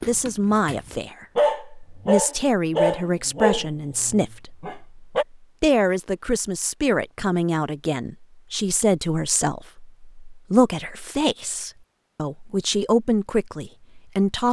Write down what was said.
This is my affair." Miss Terry read her expression and sniffed. "There is the Christmas spirit coming out again," she said to herself. "Look at her face," which she opened quickly and tossed